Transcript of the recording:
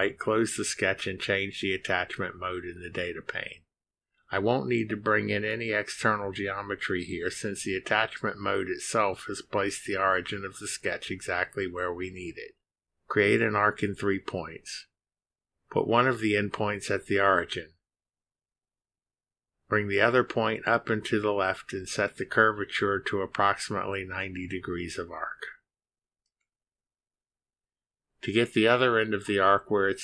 Close the sketch and change the attachment mode in the data pane. I won't need to bring in any external geometry here since the attachment mode itself has placed the origin of the sketch exactly where we need it. Create an arc in 3 points. Put one of the endpoints at the origin. Bring the other point up and to the left and set the curvature to approximately 90 degrees of arc. To get the other end of the arc where it's